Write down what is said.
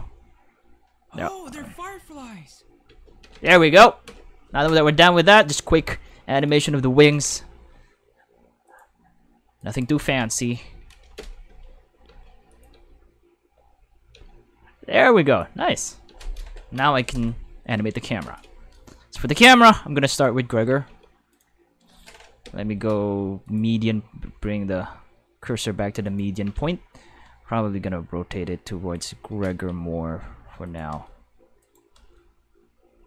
No. Oh, they're fireflies. There we go. Now that we're done with that, just quick animation of the wings. Nothing too fancy. There we go. Nice. Now I can animate the camera. So for the camera, I'm gonna start with Gregor. Let me go median, bring the cursor back to the median point. Probably gonna rotate it towards Gregor more for now.